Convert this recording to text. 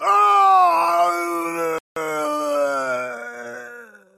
(no speech)